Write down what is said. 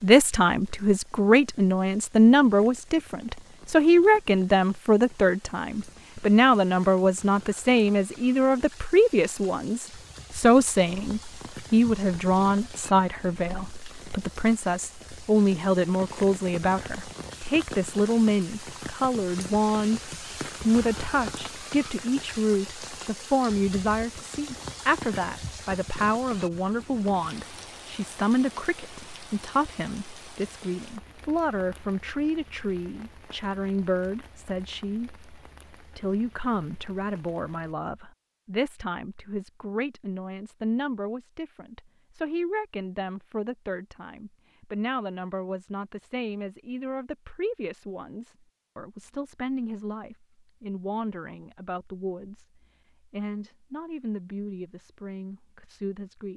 This time, to his great annoyance, the number was different, so he reckoned them for the third time. But now the number was not the same as either of the previous ones. So saying, he would have drawn aside her veil, but the princess only held it more closely about her. Take this little many-colored wand, and with a touch, give to each root the form you desire to see. After that, by the power of the wonderful wand, she summoned a cricket and taught him this greeting. Flutter from tree to tree, chattering bird, said she, till you come to Ratibor, my love. This time, to his great annoyance, the number was different, so he reckoned them for the third time. But now the number was not the same as either of the previous ones. Or was still spending his life in wandering about the woods, and not even the beauty of the spring could soothe his grief.